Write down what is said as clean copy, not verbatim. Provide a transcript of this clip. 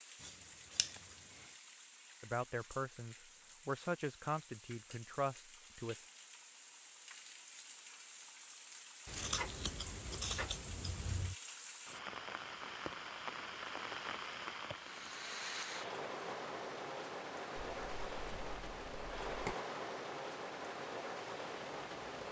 about their persons were such as Constantine could trust to